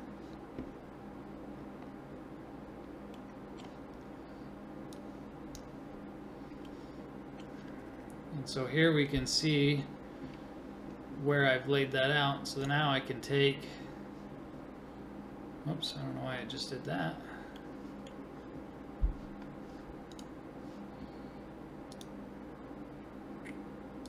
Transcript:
And so here we can see where I've laid that out. So now I can take, oops, I don't know why I just did that.